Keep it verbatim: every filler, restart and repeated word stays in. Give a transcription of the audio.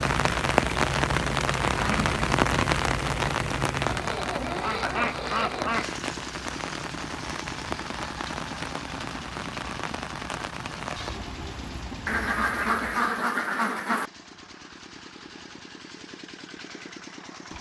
(no speech)